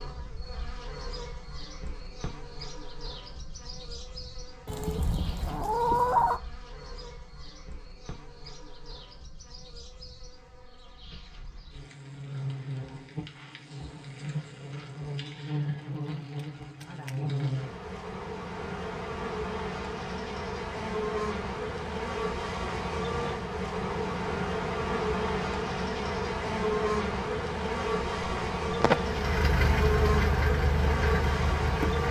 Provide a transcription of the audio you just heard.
(no speech)